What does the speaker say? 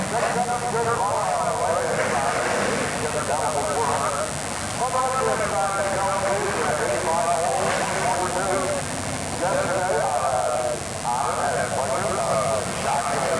(no speech)